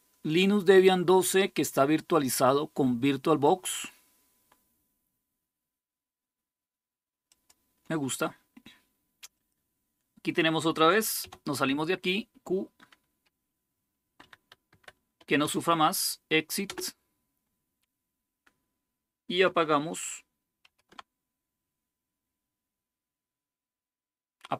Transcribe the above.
Linux Debian 12 que está virtualizado con VirtualBox. Me gusta. Aquí tenemos otra vez, nos salimos de aquí, Q, que no sufra más, Exit, y apagamos